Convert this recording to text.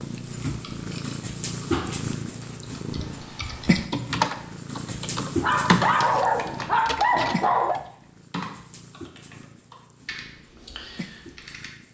(no speech)